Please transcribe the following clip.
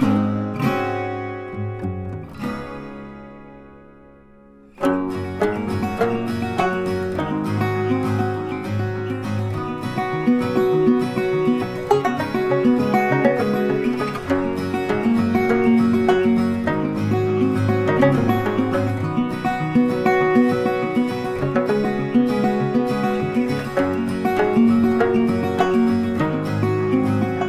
(no speech)